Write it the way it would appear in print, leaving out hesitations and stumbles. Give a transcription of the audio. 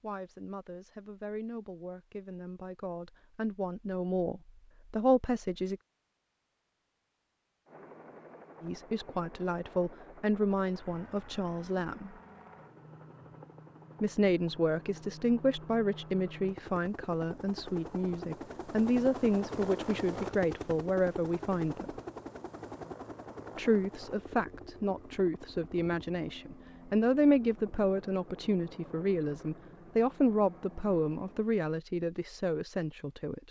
Wives and mothers have a very noble work given them by God, and want no more. The whole passage is quite delightful, and reminds one of Charles Lamb. Miss Naden's work is distinguished by rich imagery, fine colour, and sweet music, and these are things for which we should be grateful wherever we find them. Truths of fact, not truths of the imagination, and though they may give the poet an opportunity for realism, they often rob the poem of the reality that is so essential to it.